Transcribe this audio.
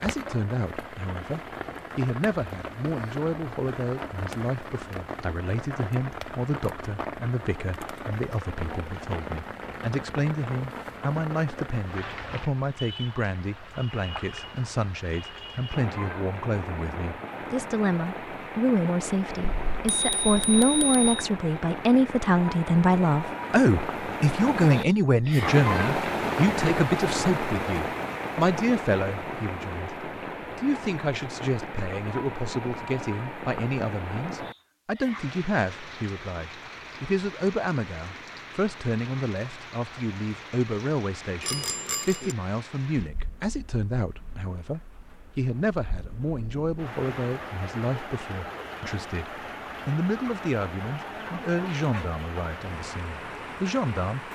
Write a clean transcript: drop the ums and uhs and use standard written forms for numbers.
As it turned out, however, he had never had a more enjoyable holiday in his life before. I related to him all the doctor and the vicar and the other people had told me, and explained to him how my life depended upon my taking brandy and blankets and sunshades and plenty of warm clothing with me. This dilemma, ruin or safety, is set forth no more inexorably by any fatality than by love. Oh, if you're going anywhere near Germany, you take a bit of soap with you. My dear fellow, he rejoined, do you think I should suggest paying if it were possible to get in by any other means? I don't think you have, he replied. It is at Oberammergau, first turning on the left after you leave Ober railway station, 50 miles from Munich. As it turned out, however, he had never had a more enjoyable holiday in his life before. Interested. In the middle of the argument, an early gendarme arrived on the scene. The gendarme